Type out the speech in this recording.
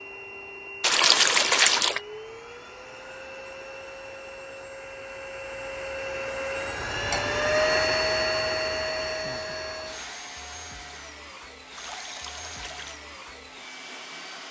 (no speech)